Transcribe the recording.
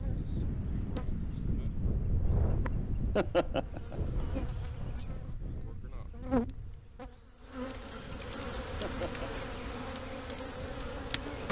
(no speech)